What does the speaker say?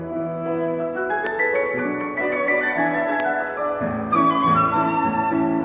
(no speech)